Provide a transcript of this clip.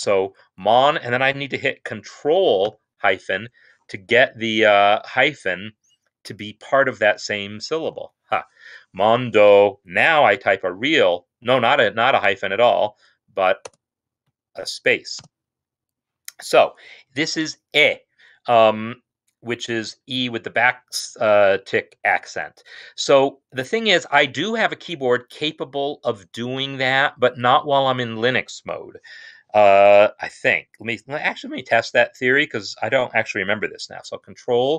So mon, and then I need to hit control hyphen to get the hyphen to be part of that same syllable. Mondo. Now I type a real, no, not a hyphen at all, but a space. So this is which is E with the back tick accent. So the thing is, I do have a keyboard capable of doing that, but not while I'm in Linux mode. I think. Let me test that theory, because I don't actually remember this now. So Control